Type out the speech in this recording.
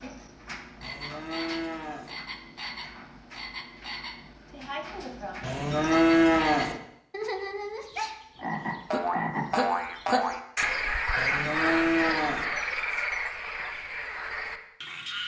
Say hi to the frog.